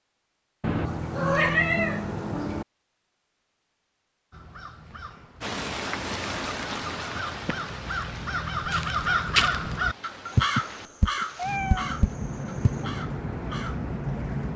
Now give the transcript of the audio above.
(no speech)